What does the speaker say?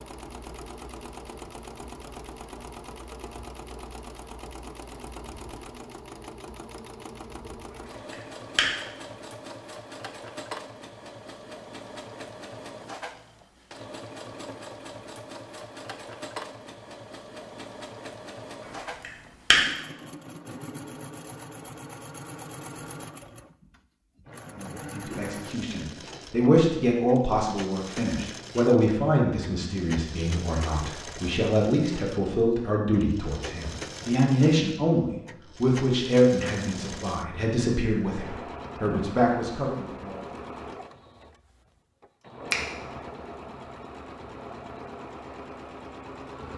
They wish to get all possible work finished. Whether we find this mysterious being or not, we shall at least have fulfilled our duty towards him. The ammunition only, with which Ayrton had been supplied, had disappeared with him. Herbert's back was covered with blood.